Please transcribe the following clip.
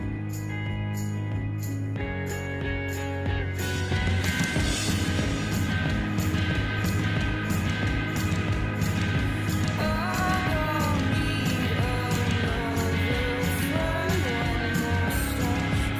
(no speech)